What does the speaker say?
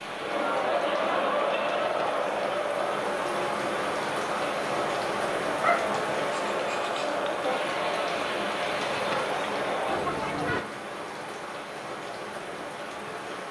(no speech)